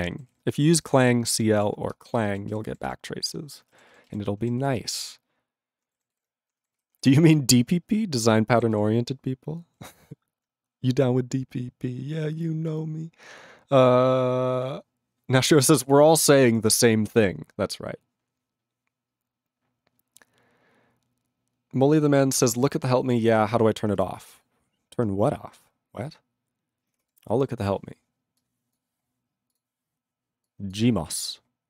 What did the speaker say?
Clang. If you use Clang, CL, or Clang, you'll get backtraces, and it'll be nice. Do you mean DPP, design pattern oriented people? You down with DPP? Yeah, you know me. Nashio says, we're all saying the same thing. That's right. Molly the Man says, look at the help me. Yeah, how do I turn it off? Turn what off? What? I'll look at the help me. Gmos.